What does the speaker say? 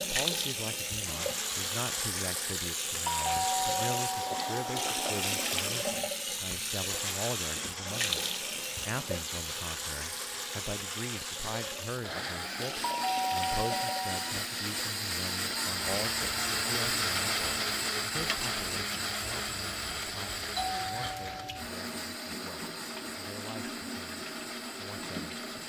Policy is like a demon. It is not to exact tribute to human life, but merely to secure their subservience to the nation by establishing oligarchies among them. Athens, on the contrary, had by degrees deprived hers of her ships and imposed instead contributions and money on all ships of the organization. The first population was now commenced to accomplish more faith as well, and their life became more settled.